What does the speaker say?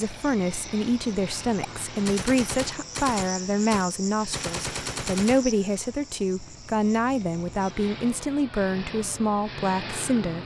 a furnace in each of their stomachs, and they breathe such hot fire out of their mouths and nostrils that nobody has hitherto gone nigh them without being instantly burned to a small black cinder.